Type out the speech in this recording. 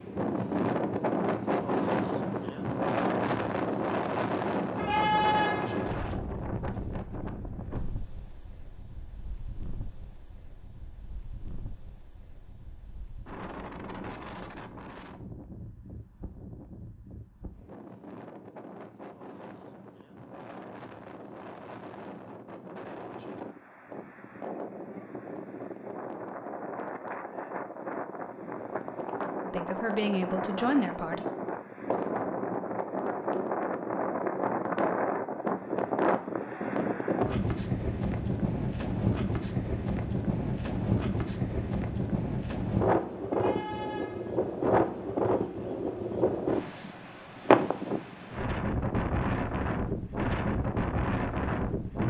Fakat almaya da devam edeceğim. Think of her being able to join their party.